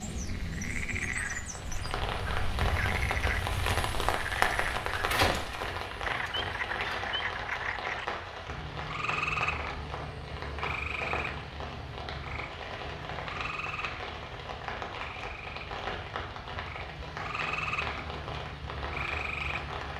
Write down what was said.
(no speech)